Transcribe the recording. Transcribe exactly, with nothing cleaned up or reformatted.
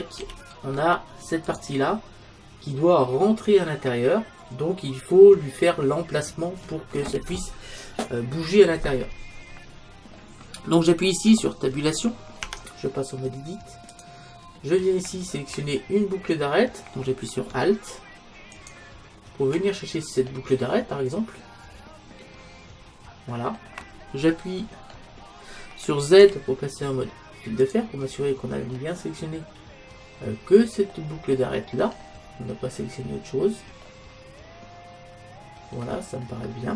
on a cette partie-là qui doit rentrer à l'intérieur. Donc il faut lui faire l'emplacement pour que ça puisse euh, bouger à l'intérieur. Donc j'appuie ici sur tabulation. Je passe en mode edit. Je viens ici sélectionner une boucle d'arête. Donc j'appuie sur Alt. Pour venir chercher cette boucle d'arête par exemple. Voilà. J'appuie sur Z pour passer en mode fil de fer. Pour m'assurer qu'on a bien sélectionné euh, que cette boucle d'arête là. On n'a pas sélectionné autre chose. Voilà, ça me paraît bien.